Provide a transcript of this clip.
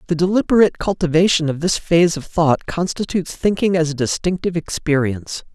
The deliberate cultivation of this phase of thought constitutes thinking as a distinctive experience.